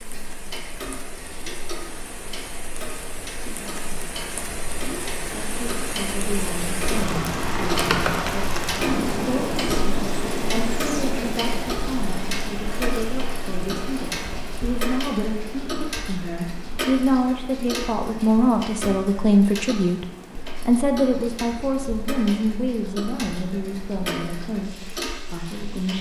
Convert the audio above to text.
He acknowledged that he had fought with Morant to settle the claim for tribute, and said that it was by force of winds and waves alone that he was thrown in the coast.